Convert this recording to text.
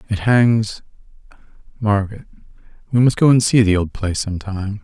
It hangs. Margaret, we must go and see the old place sometime.